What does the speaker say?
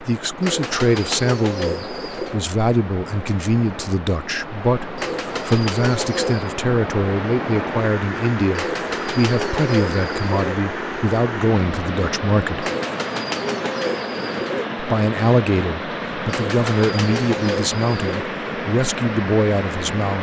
The exclusive trade of sandalwood was valuable and convenient to the Dutch, but from the vast extent of territory lately acquired in India, we have plenty of that commodity without going to the Dutch market. By an alligator, but the governor immediately dismounted, rescued the boy out of his mouth,